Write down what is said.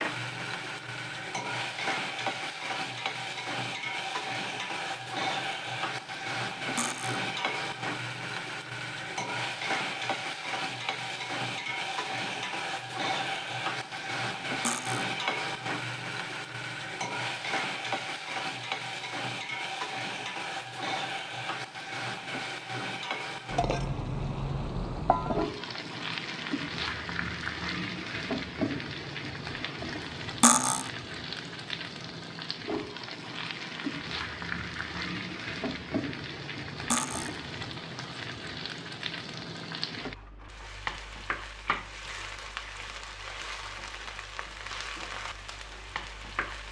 (no speech)